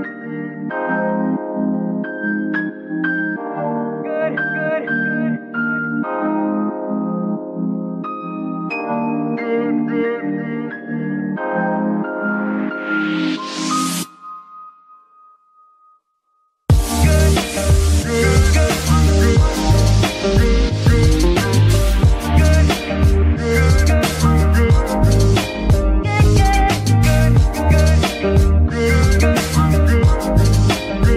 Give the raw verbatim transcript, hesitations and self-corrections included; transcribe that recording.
(no speech)